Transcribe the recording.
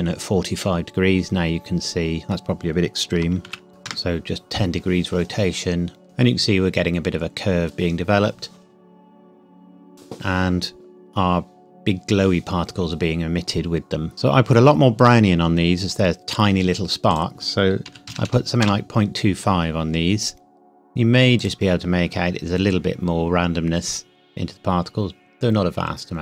at 45 degrees. Now you can see that's probably a bit extreme. So just 10 degrees rotation, and you can see we're getting a bit of a curve being developed. And our big glowy particles are being emitted with them. So I put a lot more Brownian on these as they're tiny little sparks. So I put something like 0.25 on these. You may just be able to make out there's a little bit more randomness into the particles, though not a vast amount.